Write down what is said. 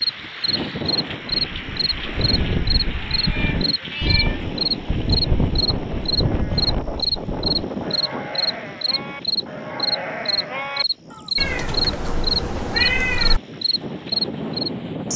(no speech)